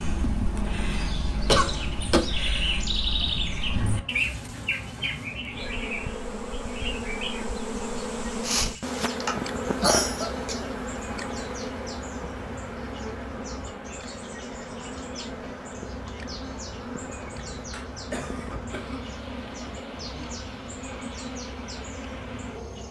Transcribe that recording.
(no speech)